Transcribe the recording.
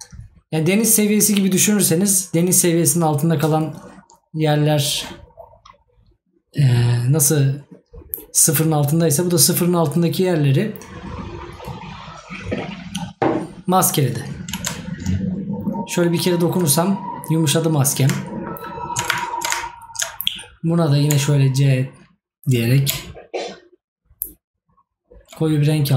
Yani deniz seviyesi gibi düşünürseniz deniz seviyesinin altında kalan yerler nasıl sıfırın altındaysa bu da sıfırın altındaki yerleri maskeledi. Şöyle bir kere dokunursam yumuşadı maskem. Buna da yine şöyle C diyerek koyu bir renk